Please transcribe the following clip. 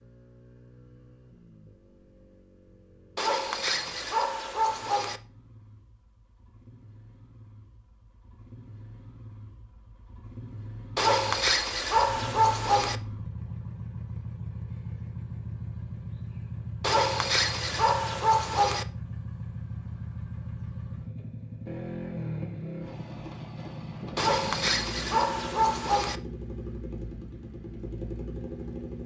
(no speech)